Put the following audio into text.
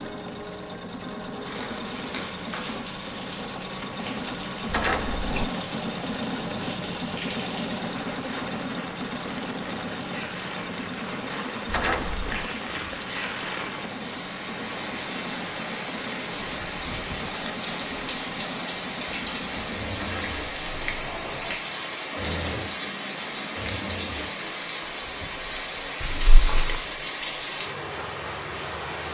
(no speech)